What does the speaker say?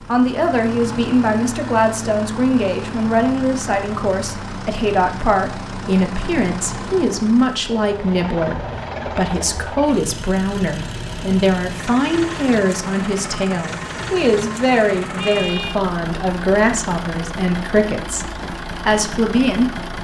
On the other, he was beaten by Mr. Gladstone's green gauge when running the deciding course at Haydock Park. In appearance, he is much like Nibbler, but his coat is browner, and there are fine hairs on his tail. He is very, very fond of grasshoppers and crickets. As Flebian,